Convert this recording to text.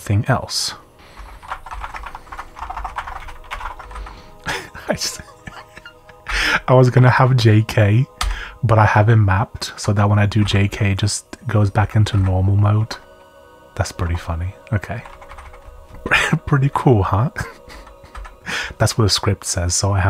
thing else. I was gonna have JK, but I have him mapped so that when I do JK, it just goes back into normal mode. That's pretty funny. Okay. Pretty cool, huh? That's what the script says, so I have